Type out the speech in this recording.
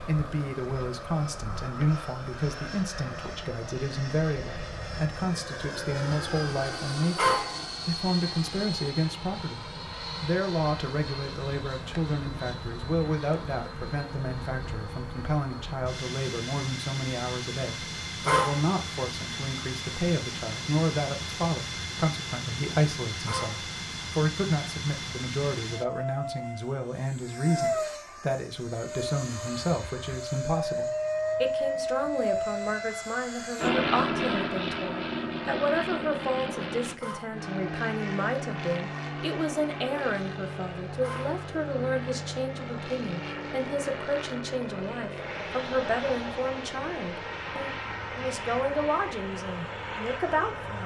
In the bee the will is constant and uniform because the instinct which guides it is invariable, and constitutes the animal's whole life and nature. They formed a conspiracy against property. Their law to regulate the labor of children in factories will without doubt prevent the manufacturer from compelling a child to labor more than so many hours a day, but it will not force him to increase the pay of the child, nor that of its father. Consequently, he isolates himself, for he could not submit to the majority without renouncing his will and his reason, that is, without disowning himself, which is impossible. It came strongly upon Margaret's mind that her mother ought to have been told that whatever her faults of discontent and repining might have been, it was an error in her father to have left her to learn his change of opinion and his approaching change of life from her better informed child, who was going to lodgings and look about for her.